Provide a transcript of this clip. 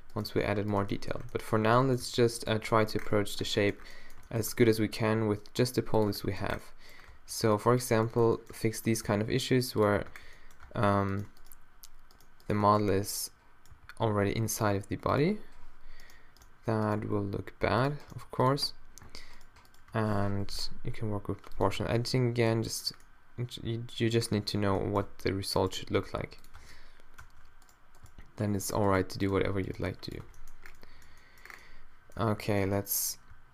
once we added more detail. But for now, let's just try to approach the shape as good as we can with just the polys we have. So for example, fix these kind of issues where the model is already inside of the body. That will look bad, of course. And you can work with proportional editing again. You just need to know what the result should look like. Then it's alright to do whatever you'd like to do. Okay, let's